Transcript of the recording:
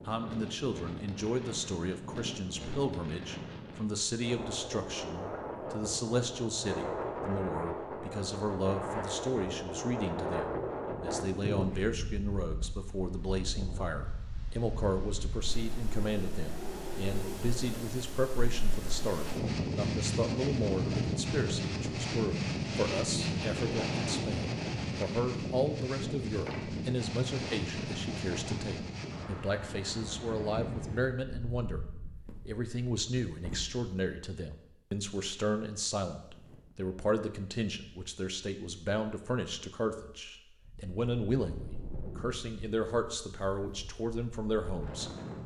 Ham and the children enjoyed the story of Christian's pilgrimage from the city of destruction to the celestial city the more because of her love for the story she was reading to them as they lay on bearskin rugs before the blazing fire. Hamilcar was to proceed in command of them, and, busied with his preparation for the start, Malchus thought little more of the conspiracy which was brewing. For us, Africa and Spain. For her, all the rest of Europe, and as much of Asia as she cares to take. Their black faces were alive with merriment and wonder. Everything was new and extraordinary to them. Winds were stern and silent. They were part of the contingent which their state was bound to furnish to Carthage, and went unwillingly, cursing in their hearts the power which tore them from their homes,